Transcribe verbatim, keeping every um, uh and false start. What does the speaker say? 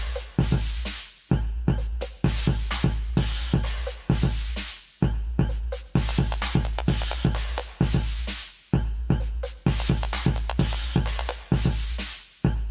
(no speech)